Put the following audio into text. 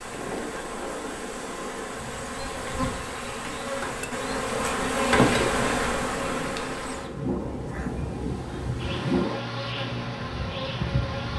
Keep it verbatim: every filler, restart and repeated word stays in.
(no speech)